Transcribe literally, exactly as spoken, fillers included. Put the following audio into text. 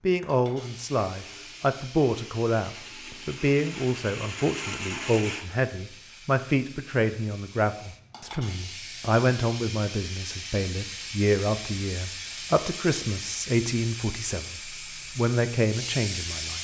Being old and sly, I forbore to call out, but being also unfortunately old and heavy, my feet betrayed me on the gravel. As for me, I went on with my business as bailiff year after year, up to Christmas eighteen forty-seven, when there came a change in my life.